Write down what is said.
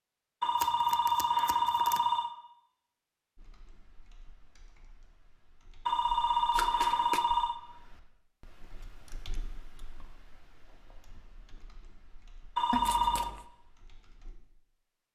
(no speech)